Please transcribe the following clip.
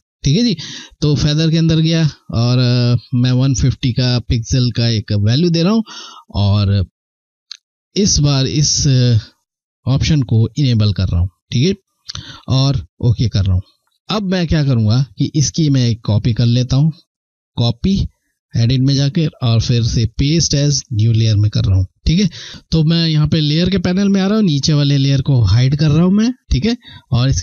ठीक है जी। तो फेदर के अंदर गया और मैं 150 का पिक्सल का एक वैल्यू दे रहा हूँ और इस बार इस ऑप्शन को इनेबल कर रहा हूँ, ठीक है, और ओके कर रहा हूँ। अब मैं क्या करूँगा कि इसकी मैं एक कॉपी कर लेता हूँ, कॉपी एडिट में जाकर और फिर से पेस्ट एज न्यू लेयर में कर रहा हूँ, ठीक है। तो मैं यहाँ पे लेयर के पैनल में आ रहा हूँ, नीचे वाले लेयर को हाइड कर रहा हूँ मैं, ठीक है, और